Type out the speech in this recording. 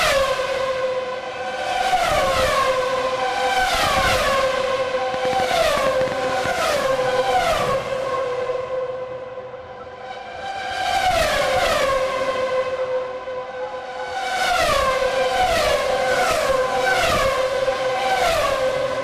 (no speech)